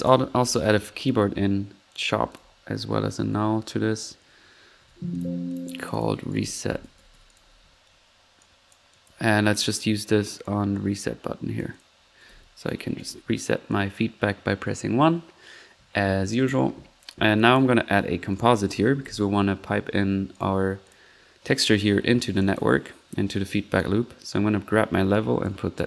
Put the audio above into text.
also add a keyboard in Chop as well as a null to this called reset. And let's just use this on reset button here. So I can just reset my feedback by pressing 1 as usual. And now I'm going to add a composite here because we want to pipe in our texture here into the network, into the feedback loop. So I'm going to grab my level and put that